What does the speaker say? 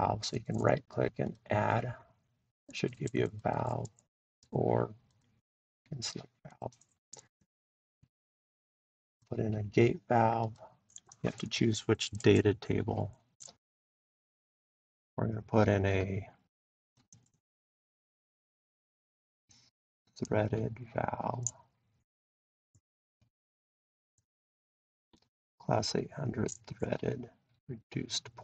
valve. So you can right click and add. It should give you a valve, or you can select valve. Put in a gate valve. You have to choose which data table. We're going to put in a threaded valve, class 800 threaded reduced